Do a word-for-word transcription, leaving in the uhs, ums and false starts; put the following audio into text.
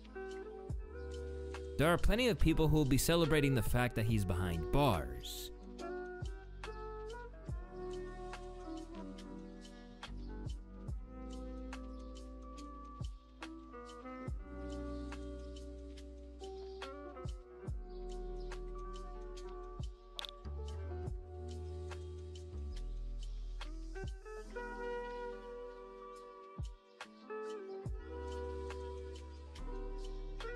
There are plenty of people who will be celebrating the fact that he's behind bars.